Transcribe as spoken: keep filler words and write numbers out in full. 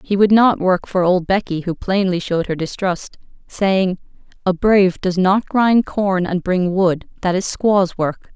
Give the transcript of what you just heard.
He would not work for old Becky, who plainly showed her distrust, saying, "A brave does not grind corn and bring wood, that is squaw's work."